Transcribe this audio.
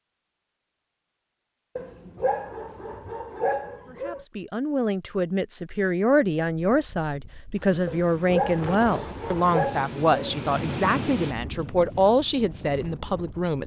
Perhaps be unwilling to admit superiority on your side because of your rank and wealth. Longstaff was, she thought, exactly the man to report all she had said in the public room.